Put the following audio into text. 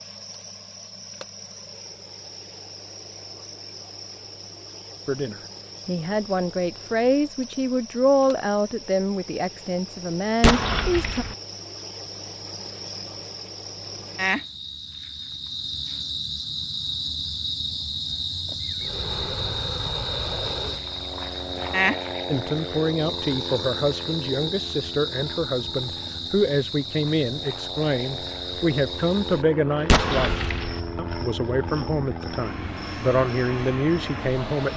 for dinner. He had one great phrase which he would drawl out at them with the accents of a man who is trying. Hinton pouring out tea for her husband's youngest sister and her husband, who, as we came in, exclaimed, "We have come to beg a night's life." Was away from home at the time, but on hearing the news he came home at